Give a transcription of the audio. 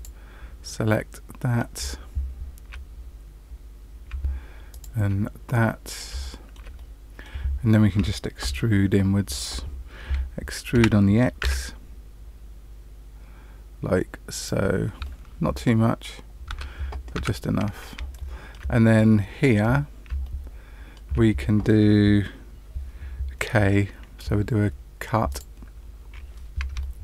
select that and that, and then we can just extrude inwards, extrude on the X like so, not too much but just enough, and then here we can do a K, so we do a cut